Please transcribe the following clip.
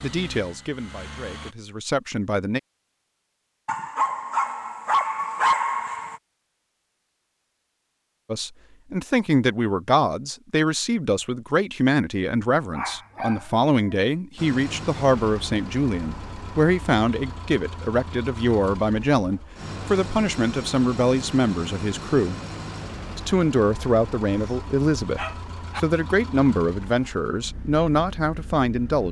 The details given by Drake of his reception by the Navy. And thinking that we were gods, they received us with great humanity and reverence. On the following day, he reached the harbor of St. Julian, where he found a gibbet erected of yore by Magellan for the punishment of some rebellious members of his crew, to endure throughout the reign of Elizabeth, so that a great number of adventurers know not how to find indulgence